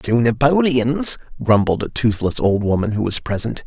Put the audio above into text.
"To Napoleon's," grumbled a toothless old woman who was present.